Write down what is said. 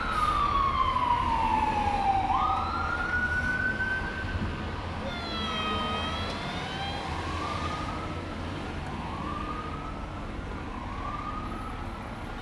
(no speech)